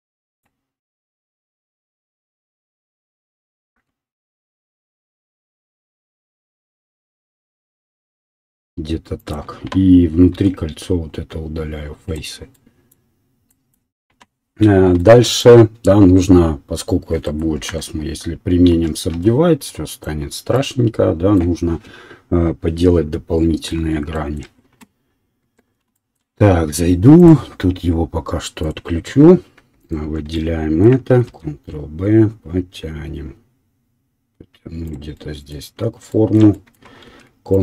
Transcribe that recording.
Где-то так. И внутри кольцо вот это удаляю, фейсы. Дальше, да, нужно, поскольку это будет сейчас мы, если применим Subdivide, все станет страшненько, да, нужно поделать дополнительные грани. Так, зайду, тут его пока что отключу. Выделяем это, Ctrl-B, потянем. Потяну где-то здесь так форму.